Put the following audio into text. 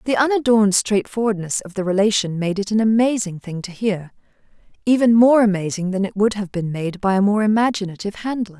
The unadorned straightforwardness of the relation made it an amazing thing to hear, even more amazing than it would have been made by a more imaginative handler.